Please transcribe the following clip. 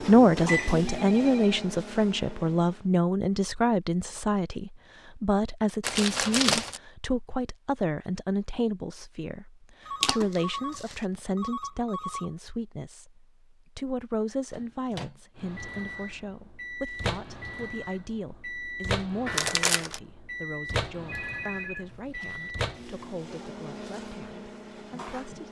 nor does it point to any relations of friendship or love known and described in society, but, as it seems to me, to a quite other and unattainable sphere, to relations of transcendent delicacy and sweetness, to what roses and violets hint and foreshow. With thought for the ideal is immortal hilarity. The rose of joy, bound with his right hand, took hold of the gloved left hand, and thrust it